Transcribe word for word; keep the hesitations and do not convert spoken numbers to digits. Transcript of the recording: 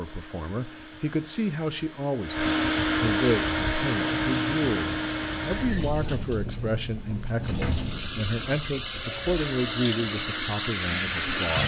performer, he could see how she always did. Her wig, her paint, her jewelry, every mark of her expression impeccable, and her entrance accordingly greeted with the proper round of applause.